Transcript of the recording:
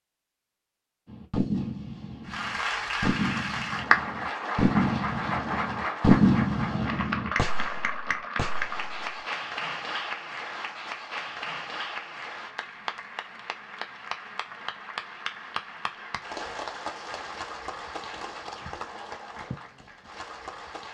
(no speech)